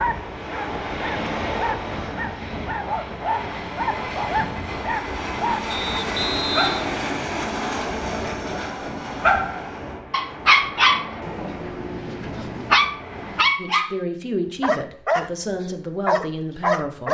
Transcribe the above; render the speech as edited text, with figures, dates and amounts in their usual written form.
Which very few achieve it, but the sons of the wealthy and the powerful.